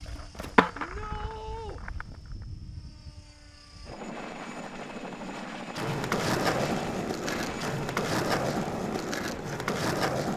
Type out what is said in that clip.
(no speech)